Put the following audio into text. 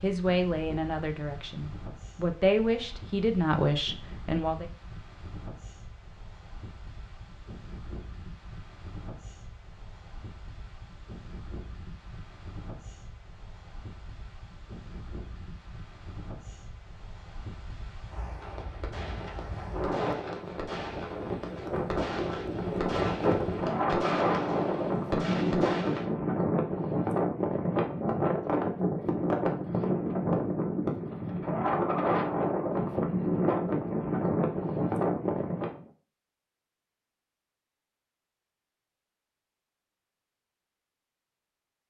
His way lay in another direction. What they wished, he did not wish, and while they